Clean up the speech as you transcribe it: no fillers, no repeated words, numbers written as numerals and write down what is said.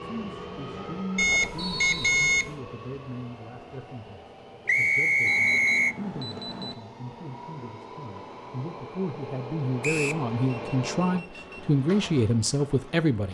Before he had been here very long, he had contrived to ingratiate himself with everybody.